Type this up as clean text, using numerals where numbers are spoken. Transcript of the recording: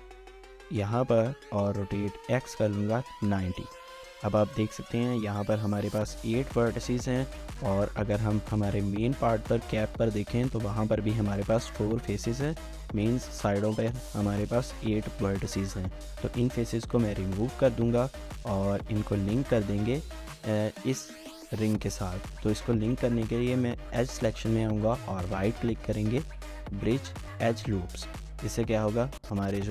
यहाँ पर और रोटेट x कर लूँगा 90। अब आप देख सकते हैं यहाँ पर हमारे पास 8 वर्टिसेस हैं, और अगर हम हमारे मेन पार्ट पर कैप पर देखें तो वहाँ पर भी हमारे पास 4 फेसेस हैं। मेन साइडों पर हमारे पास 8 वर्टिसेस हैं। तो इन फेसेस को मैं रिमूव कर दूँगा और इनको लिंक कर देंगे इस रिंग के साथ। तो इसको लिंक करने के लिए मैं एज सिलेक्शन में आऊँगा और राइट क्लिक करेंगे, ब्रिज एज लूप्स। इससे क्या होगा, हमारे जो